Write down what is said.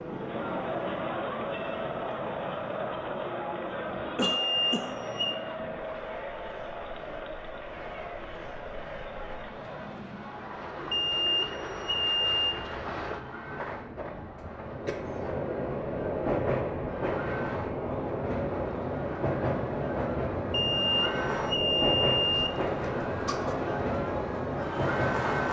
(no speech)